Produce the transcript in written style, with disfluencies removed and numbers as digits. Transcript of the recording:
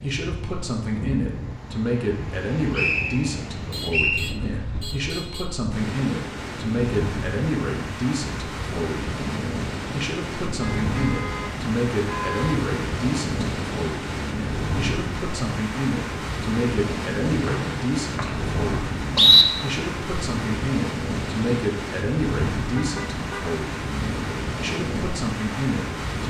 He should have put something in it to make it, at any rate, decent before we came in. He should have put something in it to make it, at any rate, decent before we came in. He should have put something in it to make it, at any rate, decent before we came in. He should have put something in it to make it, at any rate, decent before we came in. He should have put something in it to make it, at any rate, decent before we came in. He should have put something in it to